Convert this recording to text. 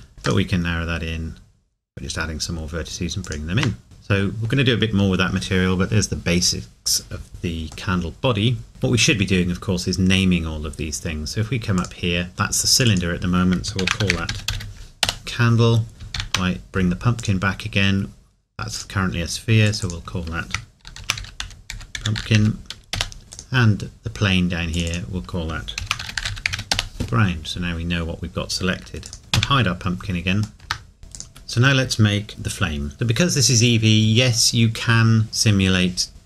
but we can narrow that in by just adding some more vertices and bring them in. So we're going to do a bit more with that material, but there's the basics of the candle body. What we should be doing, of course, is naming all of these things. So if we come up here, that's the cylinder at the moment, so we'll call that candle. Right, bring the pumpkin back again. That's currently a sphere, so we'll call that pumpkin. And the plane down here, we'll call that ground. So now we know what we've got selected. We'll hide our pumpkin again. So now let's make the flame. So because this is Eevee, yes, you can simulate